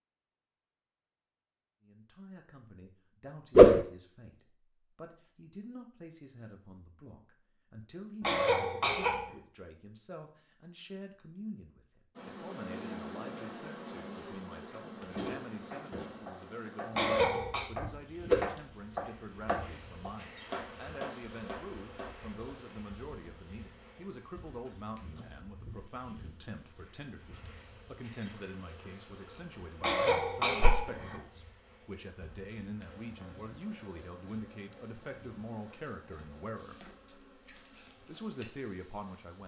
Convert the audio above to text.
The entire company doubted his fate, but he did not place his head upon the block until he met with Drake himself and shared communion with him. It culminated in a lively set-to between myself and a Tammany senator who was a very good man, but whose ideas of temperance differed radically from mine, and as the event proved, from those of the majority at the meeting. He was a crippled old mountain man with a profound contempt for tenderfeet, a contempt that in my case was accentuated by the pair of spectacles, which at that day and in that region were usually held to indicate a defective moral character in the wearer. This was the theory upon which I went.